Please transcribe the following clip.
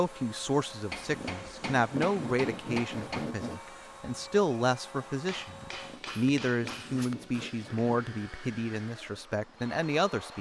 so few sources of sickness, can have no great occasion for physic, and still less for physicians. Neither is the human species more to be pitied in this respect than any other species.